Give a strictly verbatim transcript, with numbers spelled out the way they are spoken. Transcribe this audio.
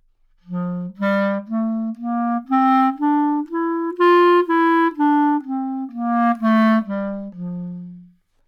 (no speech)